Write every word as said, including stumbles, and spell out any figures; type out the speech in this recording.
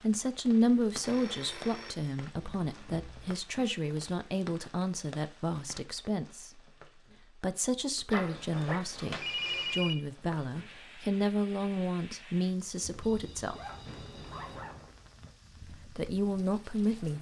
and such a number of soldiers flocked to him upon it that his treasury was not able to answer that vast expense. But such a spirit of generosity, joined with valor, can never long want means to support itself. That you will not permit me